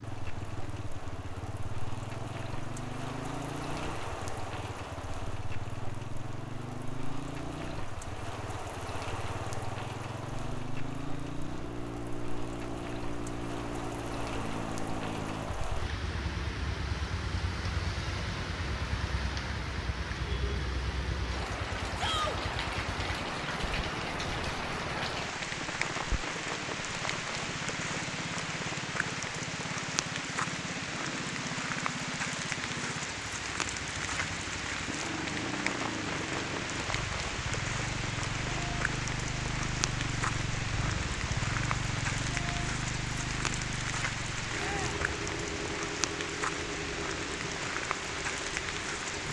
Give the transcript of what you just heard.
(no speech)